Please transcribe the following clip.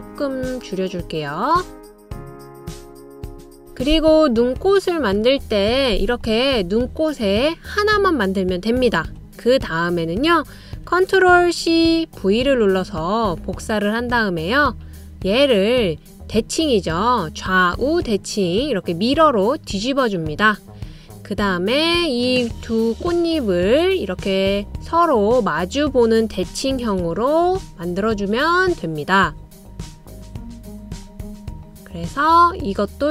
조금 줄여줄게요. 그리고 눈꽃을 만들 때 이렇게 눈꽃에 하나만 만들면 됩니다. 그 다음에는요, 컨트롤 C, V를 눌러서 복사를 한 다음에요, 얘를 대칭이죠. 좌우 대칭 이렇게 미러로 뒤집어 줍니다. 그 다음에 이 두 꽃잎을 이렇게 서로 마주 보는 대칭형으로 만들어주면 됩니다. 그래서 이것도